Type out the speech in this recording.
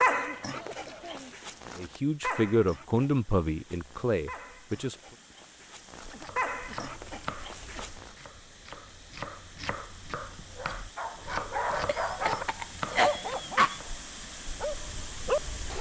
A huge figure of Kondampavi in clay, which is